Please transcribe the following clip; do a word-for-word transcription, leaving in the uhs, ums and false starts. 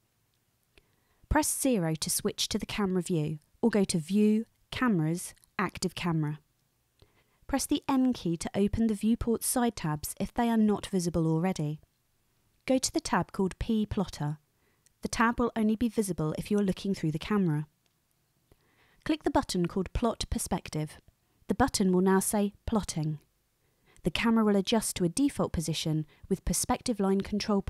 Press zero to switch to the camera view, or go to View, Cameras, Active Camera. Press the M key to open the viewport side tabs if they are not visible already. Go to the tab called P Plotter. The tab will only be visible if you are looking through the camera. Click the button called Plot Perspective. The button will now say Plotting. The camera will adjust to a default position with perspective line control